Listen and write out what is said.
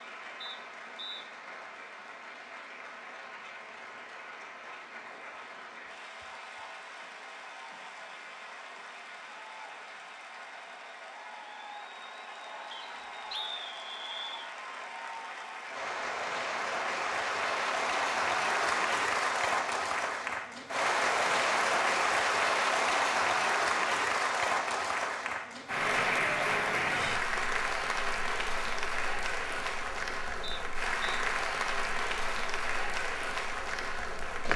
(no speech)